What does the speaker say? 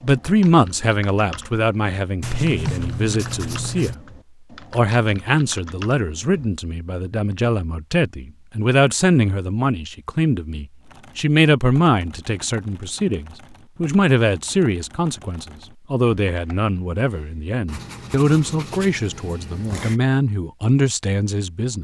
But 3 months having elapsed without my having paid any visit to Lucia, or having answered the letters written to me by the damigella Martetti, and without sending her the money she claimed of me, she made up her mind to take certain proceedings, which might have had serious consequences, although they had none whatever in the end. He showed himself gracious towards them like a man who understands his business.